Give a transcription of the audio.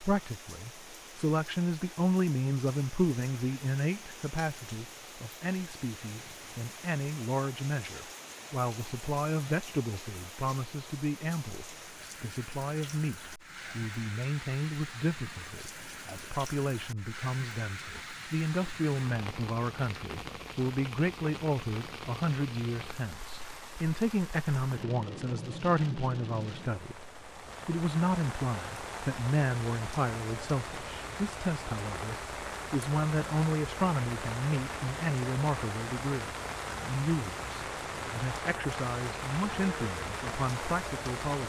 Practically, selection is the only means of improving the innate capacity of any species in any large measure. While the supply of vegetable food promises to be ample, the supply of meat will be maintained with difficulty as population becomes denser. The industrial map of our country will be greatly altered 100 years hence. In taking economic wants as the starting point of our study, it was not implied that men were entirely selfish. This test, however, is one that only astronomy can meet in any remarkable degree. In universe, it has exercised much influence upon practical policy